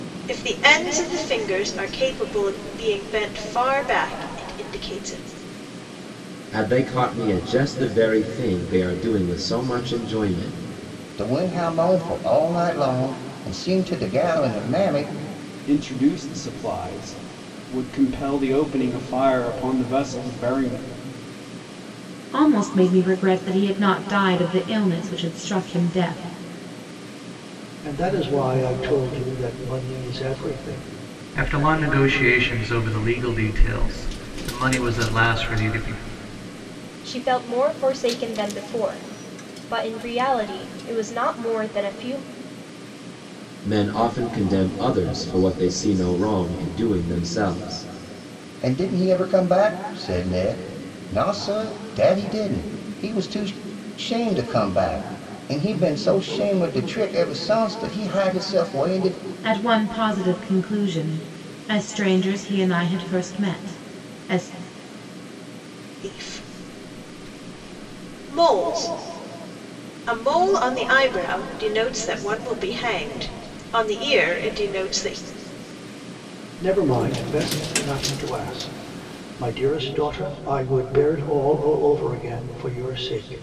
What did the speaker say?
If the ends of the fingers are capable of being bent far back, it indicates it. Had they caught me at just the very thing they are doing with so much enjoyment? The wind howled on for all night long, and seemed to the gathering of Mammy introduce the supplies, would compel the opening of fire upon the vessels bearing them. Almost made me regret that he had not died of the illness which had struck him dead. And that is why I told you that money is everything. After long negotiations over the legal details, the money was at last ready to be. She felt more forsaken than before, but in reality, it was not more than a few. Men often condemn others for what they see no wrong in doing themselves. And didn't he ever come back? Said Ned. No, sir, that he didn't. He was too ashamed to come back. And he'd been so ashamed with the trick ever since that he hid himself away in the... At one positive conclusion, as strangers he and I had first met. As... thief. Moles. A mole on the eyebrow denotes that one will be hanged. On the ear, it denotes that... Never mind, best not to ask. My dearest daughter, I would bear it all over again for your sake.